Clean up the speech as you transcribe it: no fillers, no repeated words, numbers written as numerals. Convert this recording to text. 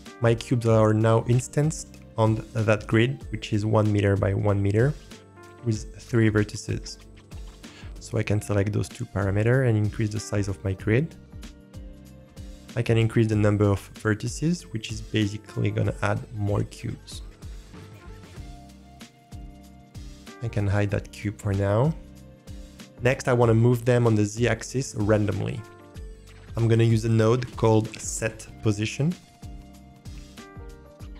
my cubes are now instanced on that grid, which is 1 meter by 1 meter with 3 vertices. So I can select those 2 parameters and increase the size of my grid. I can increase the number of vertices, which is basically gonna add more cubes. I can hide that cube for now. Next, I wanna move them on the Z-axis randomly. I'm gonna use a node called set position.